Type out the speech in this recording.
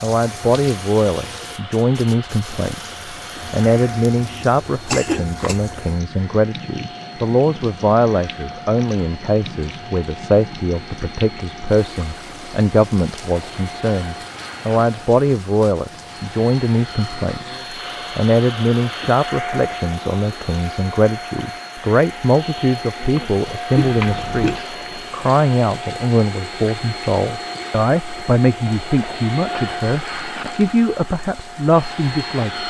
A wide body of royalists joined in these complaints, and added many sharp reflections on the king's ingratitude. The laws were violated only in cases where the safety of the protector's person and government was concerned. A large body of royalists joined in these complaints, and added many sharp reflections on the king's ingratitude. Great multitudes of people assembled in the streets, crying out that England was bought and sold. I, by making you think too much at first, give you a perhaps lasting dislike